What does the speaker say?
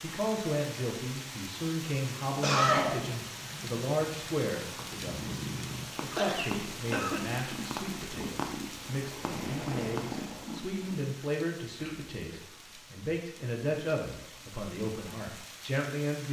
He called to Aunt Jilty, who soon came hobbling out of the kitchen with a large square of the delicacy. A cupcake made of mashed sweet potatoes, mixed with beaten eggs, sweetened and flavored to suit the taste, and baked in a Dutch oven upon the open hearth. Gently and